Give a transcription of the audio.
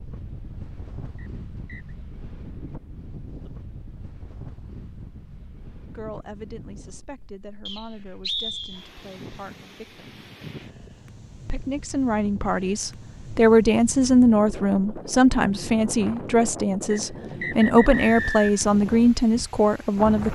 The girl evidently suspected that her monitor was destined to play the part of victim. Picnics and writing parties. There were dances in the North Room, sometimes fancy dress dances, and open-air plays on the green tennis court of one of the